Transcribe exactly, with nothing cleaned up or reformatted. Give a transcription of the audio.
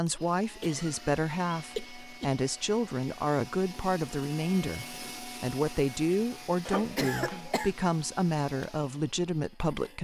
His wife is his better half, and his children are a good part of the remainder, and what they do or don't do becomes a matter of legitimate public